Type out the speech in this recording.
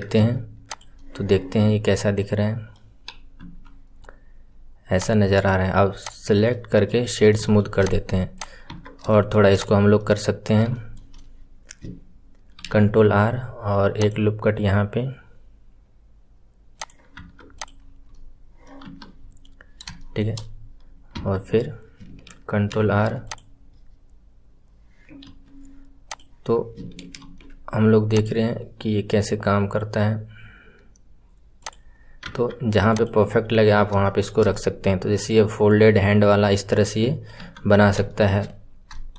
देखते हैं तो देखते हैं ये कैसा दिख रहा है, ऐसा नज़र आ रहा है। अब सेलेक्ट करके शेड स्मूथ कर देते हैं और थोड़ा इसको हम लोग कर सकते हैं Ctrl R और एक लूप कट यहाँ पे, ठीक है, और फिर Ctrl R। तो हम लोग देख रहे हैं कि ये कैसे काम करता है। तो जहाँ पे परफेक्ट लगे आप वहाँ पे इसको रख सकते हैं। तो जैसे ये फोल्डेड हैंड वाला इस तरह से ये बना सकता है।